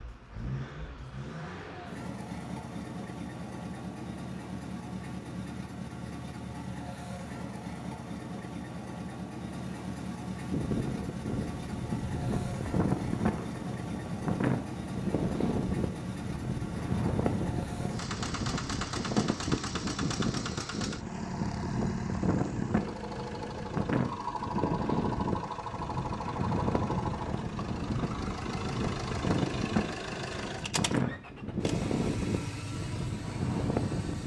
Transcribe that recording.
(no speech)